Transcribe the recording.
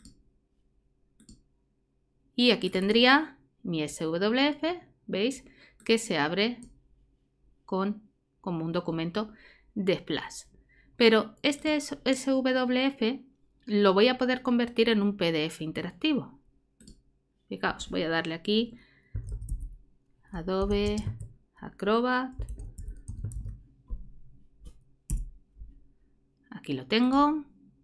Y aquí tendría mi SWF, ¿veis? Que se abre como un documento de Splash. Pero este SWF lo voy a poder convertir en un PDF interactivo. Fijaos, voy a darle aquí Adobe Acrobat. Aquí lo tengo.